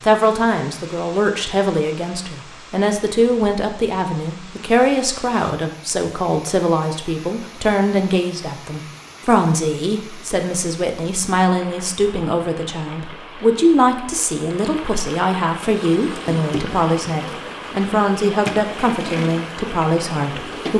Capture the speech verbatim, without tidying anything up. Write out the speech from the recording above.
Several times the girl lurched heavily against her, and as the two went up the avenue, the curious crowd of so-called civilized people turned and gazed at them. "Phronsie," said Missus Whitney, smilingly stooping over the child, "would you like to see a little pussy I have for you?" annoyed to Polly's neck, and Phronsie hugged up comfortingly to Polly's heart, who